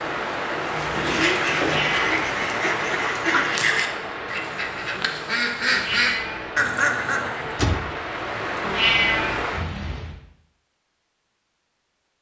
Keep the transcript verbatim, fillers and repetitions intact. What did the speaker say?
(no speech)